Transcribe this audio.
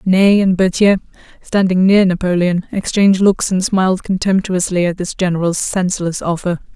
Ney and Berthier, standing near Napoleon, exchanged looks and smiled contemptuously at this general's senseless offer.